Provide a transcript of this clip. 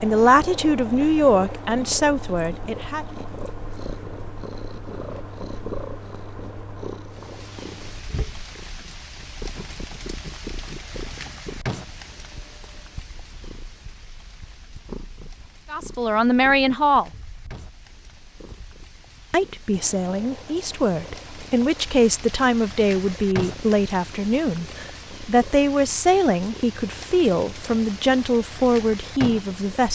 In the latitude of New York and southward it had Gospeler on the Marion Hall. Might be sailing eastward, in which case the time of day would be late afternoon. That they were sailing he could feel from the gentle forward heave of the vessel.